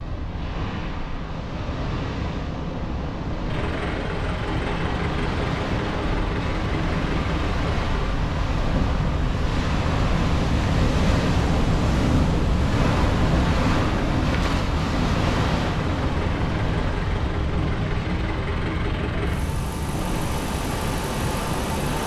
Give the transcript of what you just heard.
(no speech)